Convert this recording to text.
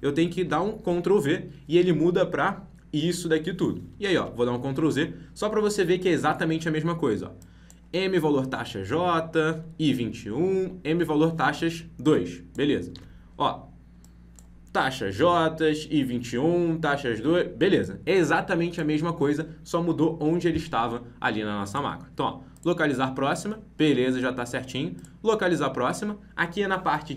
eu tenho que dar um Ctrl V e ele muda para isso daqui tudo. E aí, ó, vou dar um Ctrl Z só para você ver que é exatamente a mesma coisa, ó. M valor taxa J, I21, M valor taxas 2, beleza. Ó, taxas J, I21, taxas 2, beleza. É exatamente a mesma coisa, só mudou onde ele estava ali na nossa macro. Então, ó, localizar próxima, beleza, já está certinho. Localizar próxima, aqui é na parte